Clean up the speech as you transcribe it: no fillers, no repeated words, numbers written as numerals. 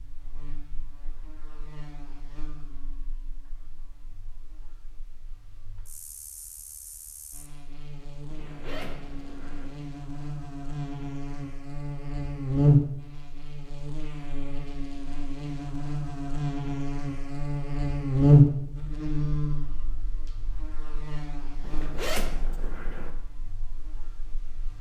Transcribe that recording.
(no speech)